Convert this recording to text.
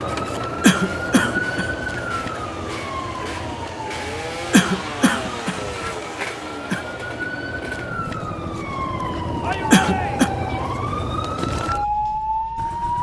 (no speech)